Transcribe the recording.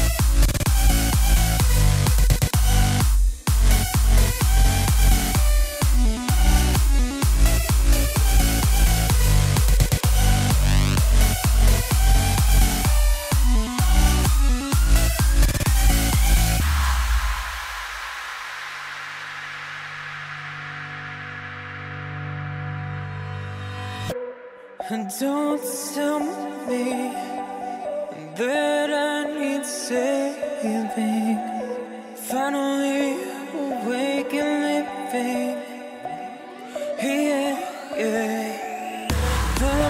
And don't tell me that I need saving. Finally awake and living. Yeah, yeah.